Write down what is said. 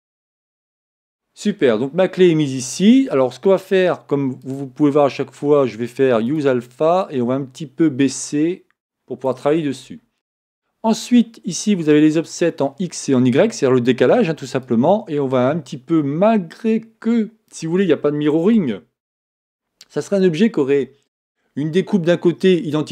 Super, donc ma clé est mise ici. Alors ce qu'on va faire, comme vous pouvez voir à chaque fois, je vais faire Use Alpha et on va un petit peu baisser pour pouvoir travailler dessus. Ensuite, ici, vous avez les offsets en X et en Y, c'est-à-dire le décalage, hein, tout simplement. Et on va un petit peu, malgré que, si vous voulez, il n'y a pas de mirroring, ça serait un objet qui aurait une découpe d'un côté identique